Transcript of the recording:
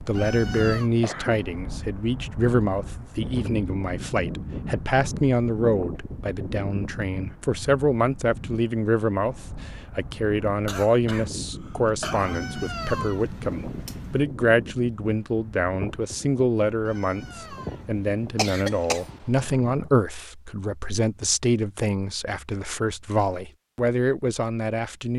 The letter bearing these tidings had reached Rivermouth the evening of my flight, had passed me on the road by the down train. For several months after leaving Rivermouth, I carried on a voluminous correspondence with Pepper Whitcomb, but it gradually dwindled down to a single letter a month, and then to none at all. Nothing on earth could represent the state of things after the first volley. Whether it was on that afternoon